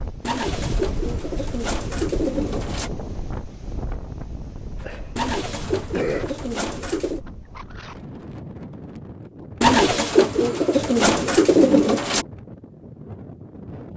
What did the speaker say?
(no speech)